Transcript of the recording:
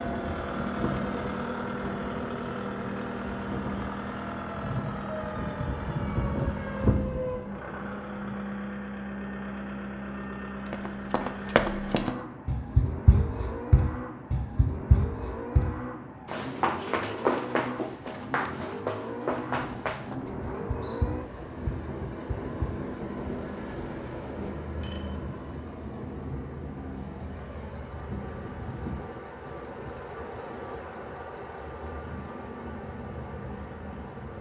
(no speech)